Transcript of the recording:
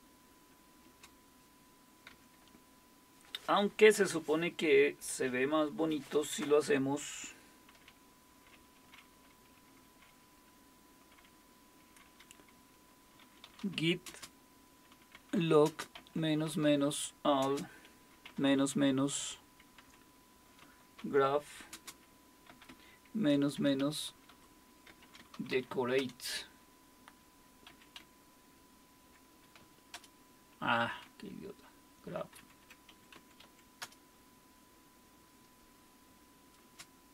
Aunque se supone que se ve más bonito si lo hacemos git log -all -graph -decorate. Qué idiota. Graph